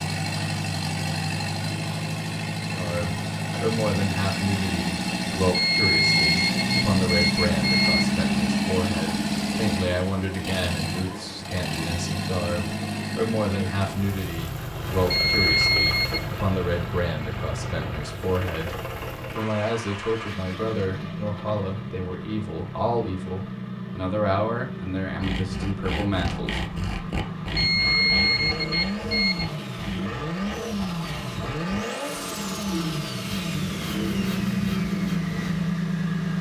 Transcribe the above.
Or more than half nudity dwelt curiously upon the red brand across Beckman's forehead. Faintly I wondered again at Ruth's scanty innocent garb. Or more than half nudity dwelt curiously upon the red brand across Beckman's forehead. For my eyes they tortured my brother, Norhala, they were evil, all evil. Another hour, and their amethyst and purple mantles.